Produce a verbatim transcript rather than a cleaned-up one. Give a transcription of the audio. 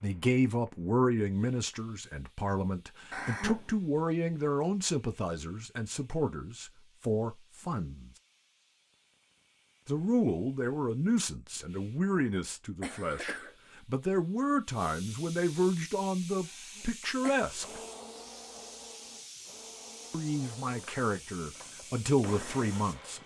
They gave up worrying ministers and Parliament and took to worrying their own sympathizers and supporters for funds. As a rule, they were a nuisance and a weariness to the flesh, but there were times when they verged on the picturesque. Breathe my character until the three months.